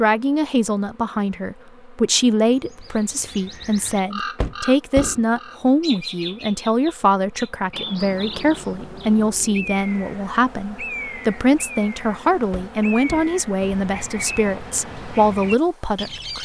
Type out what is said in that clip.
dragging a hazelnut behind her, which she laid at the prince's feet and said, "Take this nut home with you and tell your father to crack it very carefully, and you'll see then what will happen." The prince thanked her heartily and went on his way in the best of spirits, while the little puddock